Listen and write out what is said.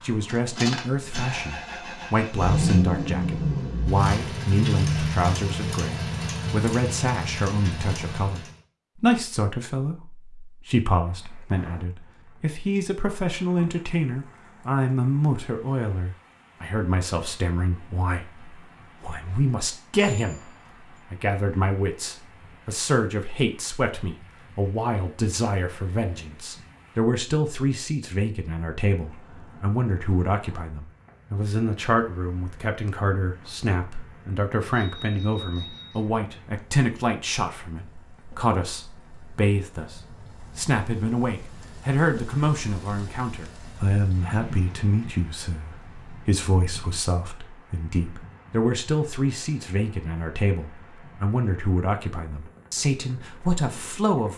She was dressed in Earth fashion, white blouse and dark jacket, wide, knee-length trousers of gray, with a red sash her only touch of color. Nice sort of fellow. She paused, then added, If he's a professional entertainer, I'm a motor oiler. I heard myself stammering, Why, we must get him. I gathered my wits. A surge of hate swept me, a wild desire for vengeance. There were still 3 seats vacant at our table. I wondered who would occupy them. I was in the chart room with Captain Carter, Snap, and Dr. Frank bending over me. A white, actinic light shot from it, caught us, bathed us. Snap had been awake, had heard the commotion of our encounter. I am happy to meet you, sir. His voice was soft and deep. There were still 3 seats vacant at our table. I wondered who would occupy them. Satan, what a flow of